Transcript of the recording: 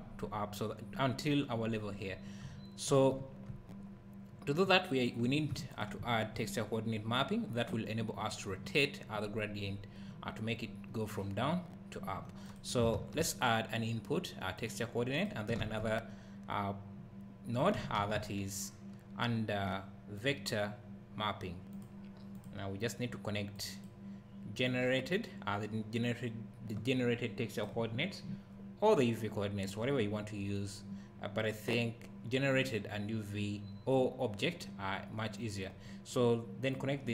to up, so that until our level here. So to do that, we need to add texture coordinate mapping that will enable us to rotate the gradient to make it go from down to up. So let's add an input texture coordinate, and then another node that is under vector mapping. Now we just need to connect the generated texture coordinates or the UV coordinates, whatever you want to use, but I think generated and UV or object are much easier. So then connect this